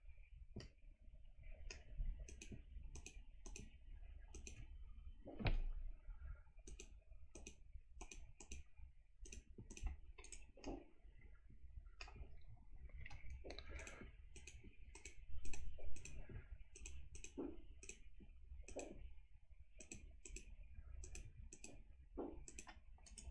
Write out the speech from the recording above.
(no speech)